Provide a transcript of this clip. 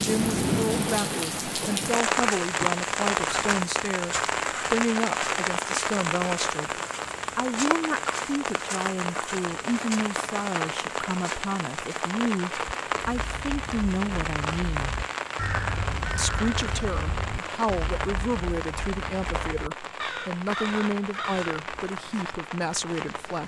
Jim was hurled backward and fell heavily down the flight of stone stairs, bringing up against the stone balustrade. I will not think it dry and cool, even though sorrow should come upon us. If you, I think you know what I mean. A screech of terror, a howl that reverberated through the amphitheater, and nothing remained of either but a heap of macerated flesh.